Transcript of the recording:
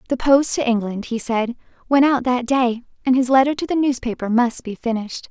The post to England, he said, went out that day, and his letter to the newspaper must be finished.